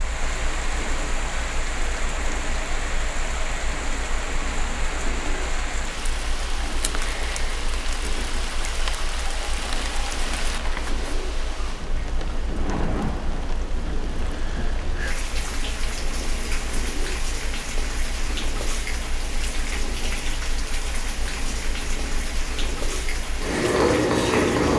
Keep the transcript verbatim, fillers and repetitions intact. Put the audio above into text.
(no speech)